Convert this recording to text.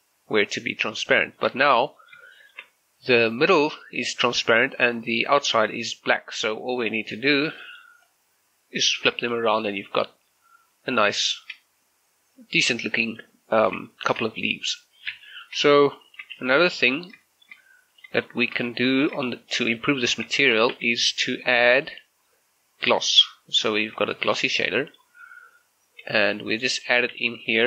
were to be transparent. But now the middle is transparent and the outside is black. So all we need to do is flip them around and you've got a nice, decent looking couple of leaves. So another thing that we can do to improve this material is to add gloss. So we've got a glossy shader and we just add it in here